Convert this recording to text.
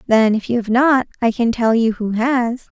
Then if you have not, I can tell you who has.